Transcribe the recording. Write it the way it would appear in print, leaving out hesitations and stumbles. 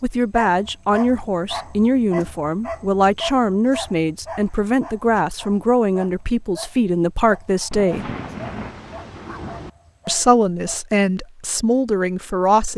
With your badge, on your horse, in your uniform, will I charm nursemaids and prevent the grass from growing under people's feet in the park this day. Sullenness and smoldering ferocity